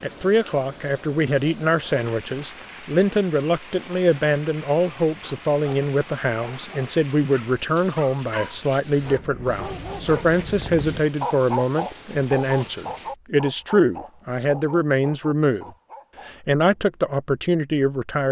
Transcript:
At 3 o'clock, after we had eaten our sandwiches, Linton reluctantly abandoned all hopes of falling in with the hounds, and said we would return home by a slightly different route. Sir Francis hesitated for a moment, and then answered, "It is true, I had the remains removed, and I took the opportunity of retiring